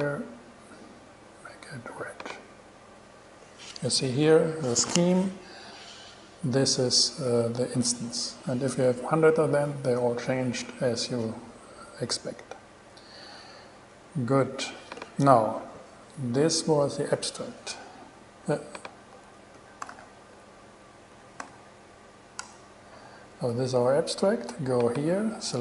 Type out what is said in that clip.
make it red. You see here the scheme. This is the instance, and if you have 100 of them, they all changed as you expect. Good. Now, this was the abstract. So this is our abstract. Go here, select